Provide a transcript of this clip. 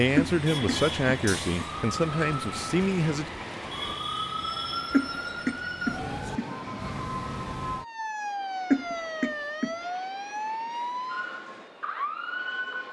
They answered him with such accuracy, and sometimes with seeming hesitation.